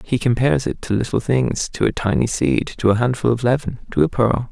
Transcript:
He compares it to little things, to a tiny seed, to a handful of leaven, to a pearl.